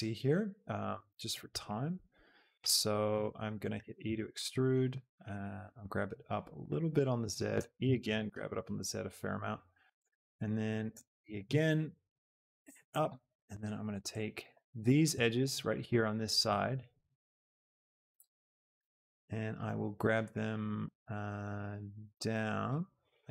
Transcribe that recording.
see here, just for time. So I'm going to hit E to extrude, I'll grab it up a little bit on the Z, E again, grab it up on the Z a fair amount, and then E again, up, and then I'm going to take these edges right here on this side, and I will grab them down